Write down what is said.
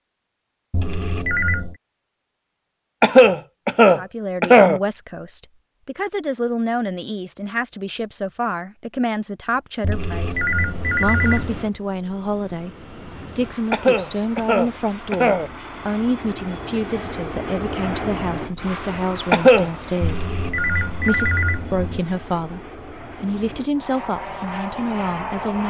Popularity on the West Coast. Because it is little known in the East and has to be shipped so far, it commands the top cheddar price. Martha must be sent away on her holiday. Dixon must keep stern guard on the front door, only admitting the few visitors that ever came to the house into Mr. Howell's rooms downstairs. Mrs. broke in her father, and he lifted himself up and leant on her arm as old